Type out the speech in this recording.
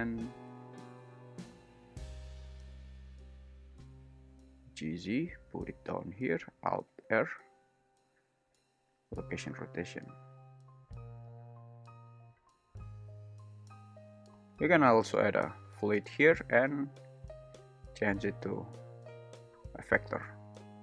GZ, put it down here, Alt R, location rotation. You can also add a fluid here and change it to a vector.